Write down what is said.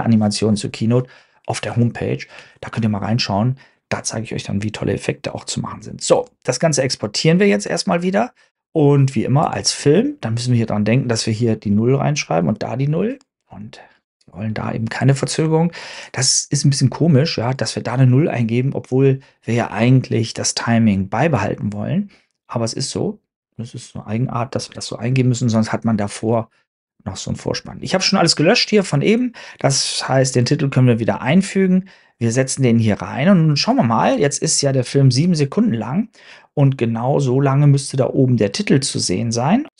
Animation zur Keynote auf der Homepage. Da könnt ihr mal reinschauen. Da zeige ich euch dann, wie tolle Effekte auch zu machen sind. So, das Ganze exportieren wir jetzt erstmal wieder. Und wie immer als Film, dann müssen wir hier dran denken, dass wir hier die 0 reinschreiben und da die 0. Und wir wollen da eben keine Verzögerung. Das ist ein bisschen komisch, ja, dass wir da eine 0 eingeben, obwohl wir ja eigentlich das Timing beibehalten wollen. Aber es ist so. Das ist eine Eigenart, dass wir das so eingeben müssen, sonst hat man davor noch so einen Vorspann. Ich habe schon alles gelöscht hier von eben. Das heißt, den Titel können wir wieder einfügen. Wir setzen den hier rein und nun schauen wir mal. Jetzt ist ja der Film 7 Sekunden lang und genau so lange müsste da oben der Titel zu sehen sein.